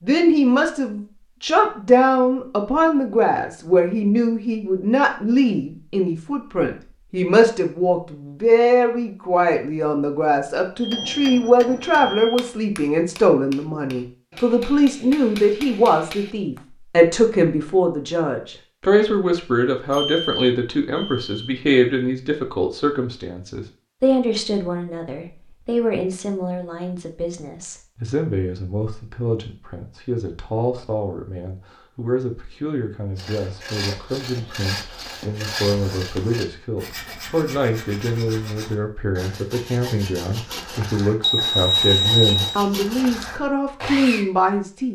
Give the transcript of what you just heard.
Then he must have jumped down upon the grass where he knew he would not leave any footprint. He must have walked very quietly on the grass up to the tree where the traveler was sleeping and stolen the money. For the police knew that he was the thief and took him before the judge. Stories were whispered of how differently the two empresses behaved in these difficult circumstances. They understood one another. They were in similar lines of business. Izembe is a most intelligent prince. He is a tall, stalwart man who wears a peculiar kind of dress made of crimson print in the form of a prodigious kilt. Toward night, they generally made their appearance at the camping ground with the looks of half-dead men. The leaves cut off clean by his teeth.